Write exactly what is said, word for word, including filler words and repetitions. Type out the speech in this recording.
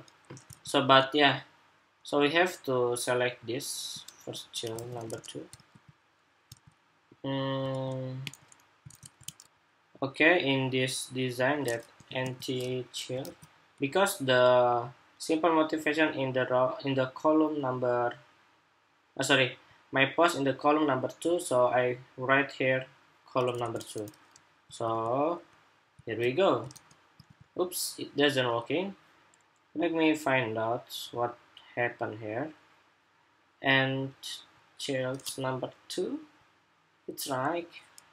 So but yeah, so we have to select this virtual number two. Mm, okay, in this design that anti-cheer, because the simple motivation in the row in the column number uh, sorry my post in the column number two, so I write here column number two. So here we go. Oops, it doesn't working. Let me find out what happened here. And child number two, it's right.